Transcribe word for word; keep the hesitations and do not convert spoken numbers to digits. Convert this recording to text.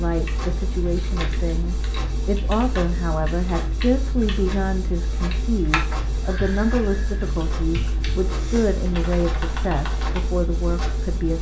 like the situation of things. Its author, however, had scarcely begun to conceive of the numberless difficulties which stood in the way of success before the work could be